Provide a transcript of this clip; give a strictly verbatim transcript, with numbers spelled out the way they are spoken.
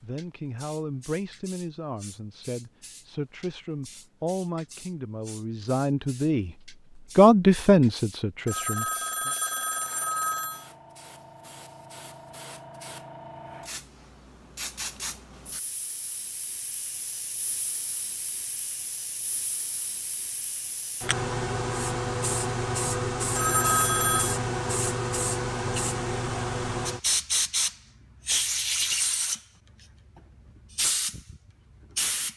Then King Howell embraced him in his arms and said, Sir Tristram, all my kingdom I will resign to thee. God defend, said Sir Tristram.